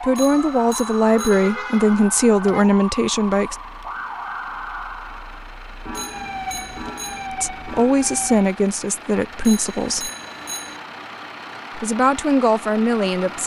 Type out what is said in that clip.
to adorn the walls of a library and then conceal the ornamentation by It's always a sin against aesthetic principles. Is about to engulf our Millie in the